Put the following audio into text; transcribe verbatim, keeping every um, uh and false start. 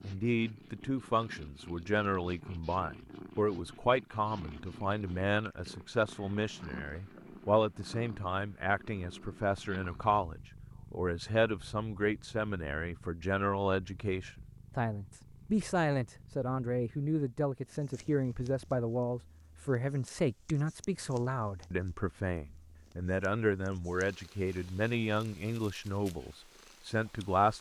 Indeed, the two functions were generally combined, for it was quite common to find a man a successful missionary, while at the same time acting as professor in a college, or as head of some great seminary for general education. Silence. Be silent, said Andre, who knew the delicate sense of hearing possessed by the walls. For heaven's sake, do not speak so loud. And profane, and that under them were educated many young English nobles, sent to Glasgow